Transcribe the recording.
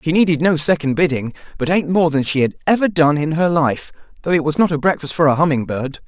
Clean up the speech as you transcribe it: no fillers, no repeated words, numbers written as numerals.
He needed no second bidding, but ate more than she had ever done in her life, though it was not a breakfast for a hummingbird.